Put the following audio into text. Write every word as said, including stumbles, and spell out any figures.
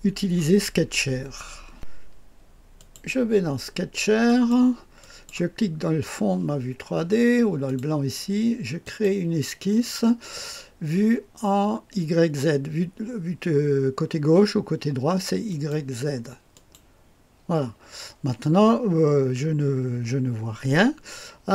Utiliser Sketcher. Je vais dans Sketcher, je clique dans le fond de ma vue trois D ou dans le blanc ici, je crée une esquisse vue en Y Z, vue, vue de côté gauche ou côté droit c'est Y Z. Voilà. Maintenant, euh, je, ne, je ne vois rien.